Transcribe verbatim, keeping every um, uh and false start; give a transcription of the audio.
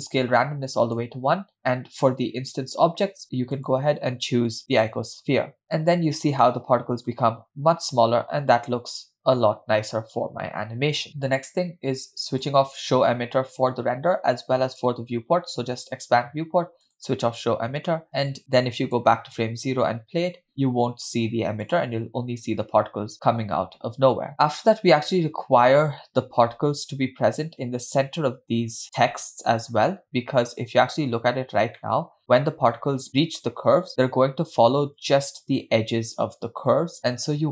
scale randomness all the way to one. And for the instance objects, you can go ahead and choose the icosphere. And then you see how the particles become much smaller, and that looks a lot nicer for my animation. The next thing is switching off show emitter for the render as well as for the viewport. So just expand viewport, switch off show emitter, and then if you go back to frame zero and play it, you won't see the emitter and you'll only see the particles coming out of nowhere. After that, we actually require the particles to be present in the center of these texts as well, because if you actually look at it right now, when the particles reach the curves, they're going to follow just the edges of the curves, and so you